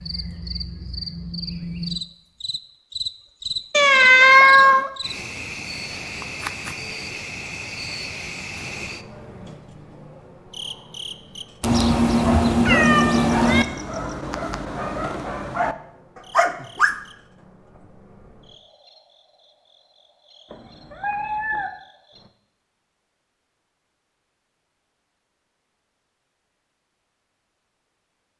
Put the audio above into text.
(no speech)